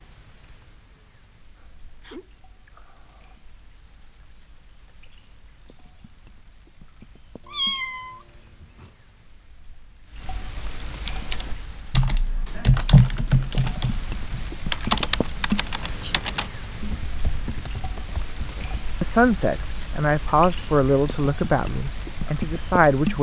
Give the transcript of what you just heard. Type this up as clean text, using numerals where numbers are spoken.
Sunset, and I paused for a little to look about me and to decide which way